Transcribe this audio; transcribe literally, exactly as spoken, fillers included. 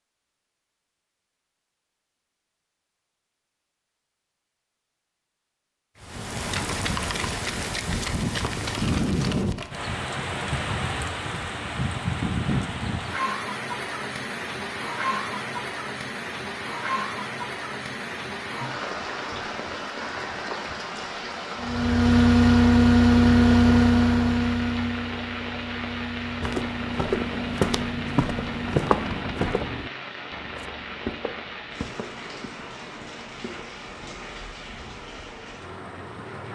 (no speech)